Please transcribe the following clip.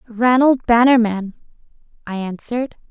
Ranald Bannerman, I answered.